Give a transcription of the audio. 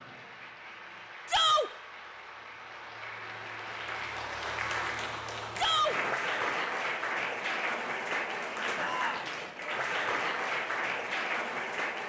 (no speech)